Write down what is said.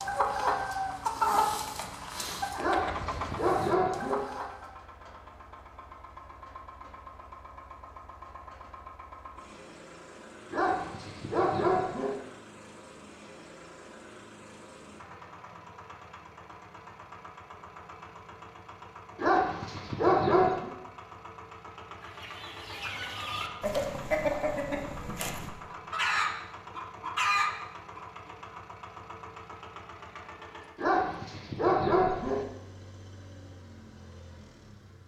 (no speech)